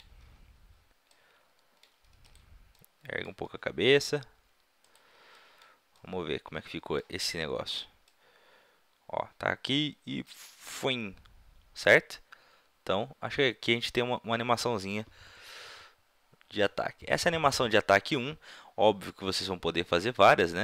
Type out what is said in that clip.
Ergue um pouco a cabeça. Vamos ver como é que ficou esse negócio. Ó, tá aqui e foi, certo? Então, acho que aqui a gente tem uma animaçãozinha de ataque. Essa animação de ataque 1, óbvio que vocês vão poder fazer várias, né?